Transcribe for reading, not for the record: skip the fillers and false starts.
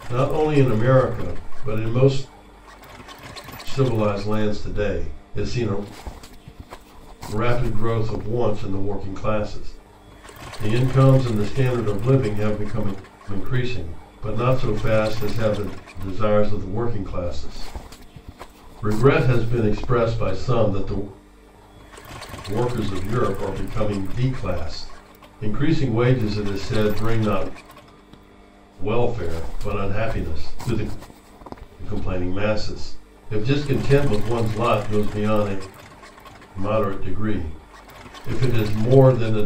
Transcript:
not only in America, but in most civilized lands today, has seen a rapid growth of wants in the working classes. The incomes and the standard of living have become increasing, but not so fast as have the desires of the working classes. Regret has been expressed by some that the workers of Europe are becoming declassed. Increasing wages, it is said, bring not welfare, but unhappiness to the complaining masses. If discontent with one's lot goes beyond a moderate degree, if it is more than a